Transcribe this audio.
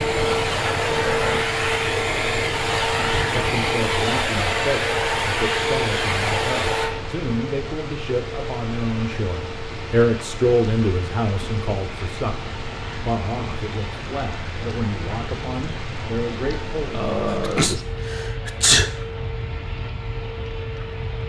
Soon they pulled the ship upon their own shore. Eric strolled into his house and called for supper. Far off it looked flat, but when you walk upon it, there were great holes.